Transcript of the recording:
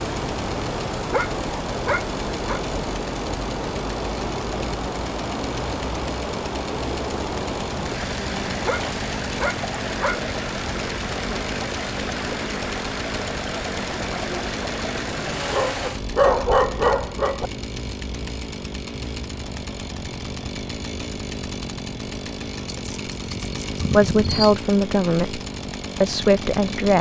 Was withheld from the government. A swift and direct